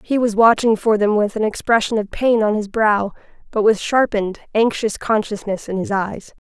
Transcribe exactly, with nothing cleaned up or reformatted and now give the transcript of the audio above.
He was watching for them with an expression of pain on his brow, but with sharpened, anxious consciousness in his eyes.